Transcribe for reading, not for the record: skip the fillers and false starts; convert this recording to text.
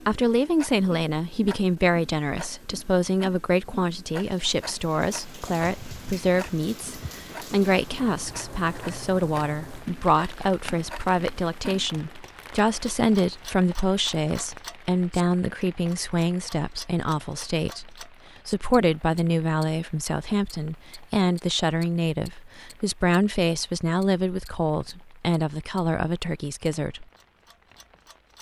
After leaving St. Helena, he became very generous, disposing of a great quantity of ship's stores, claret, preserved meats, and great casks packed with soda water, brought out for his private delectation. Joss descended from the post-chaise and down the creeping, swaying steps in awful state, supported by the new valet from Southampton and the shuddering native, whose brown face was now livid with cold and of the color of a turkey's gizzard.